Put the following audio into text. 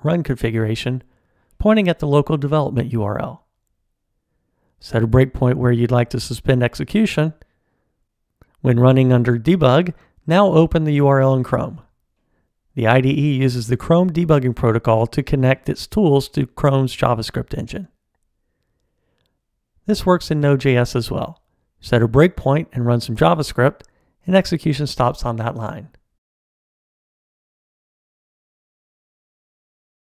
Run configuration, pointing at the local development URL. Set a breakpoint where you'd like to suspend execution. When running under debug, now open the URL in Chrome. The IDE uses the Chrome debugging protocol to connect its tools to Chrome's JavaScript engine. This works in Node.js as well. Set a breakpoint and run some JavaScript, and execution stops on that line.